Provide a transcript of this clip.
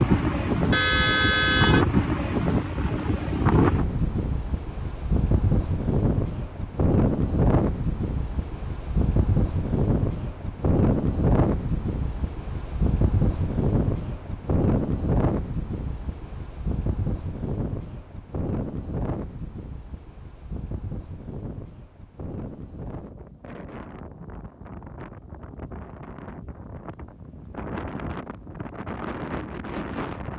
(no speech)